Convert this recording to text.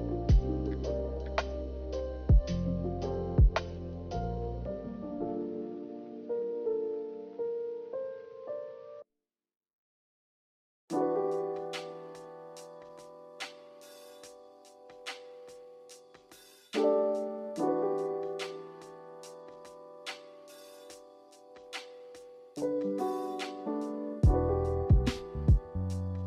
(no speech)